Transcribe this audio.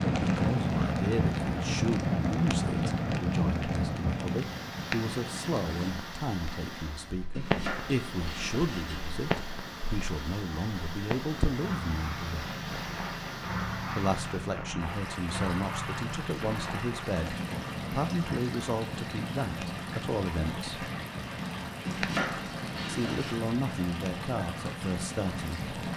Also an idea that you should use it to join the testing public. It was a slow and time-taking speaker. If we should use it, we should no longer be able to live near it. The last reflection hurt him so much that he took at once to his bed, apparently resolved to keep that, at all events. He see little or nothing of their cars at first starting,